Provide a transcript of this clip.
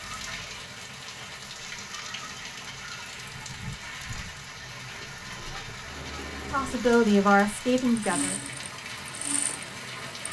Possibility of our escaping together.